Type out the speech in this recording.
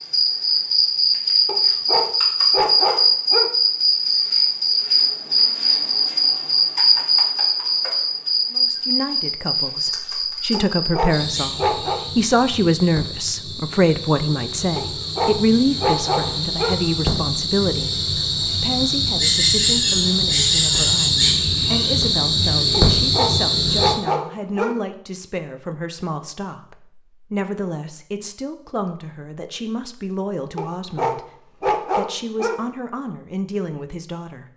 Most united couples. She took up her parasol. He saw she was nervous, afraid of what he might say. It relieved his friend of a heavy responsibility. Pansy had a sufficient illumination of her eyes, and Isabel felt that she herself just now had no light to spare from her small stock. Nevertheless, it still clung to her that she must be loyal to Osmond, that she was on her honour in dealing with his daughter.